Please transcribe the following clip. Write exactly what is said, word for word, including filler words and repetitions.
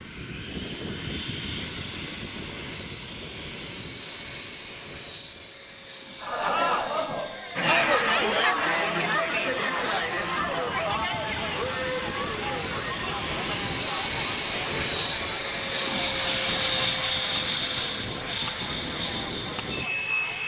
(no speech)